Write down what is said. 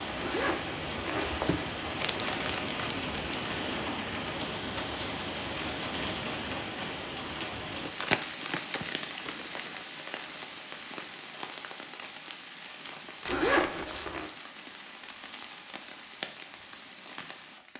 (no speech)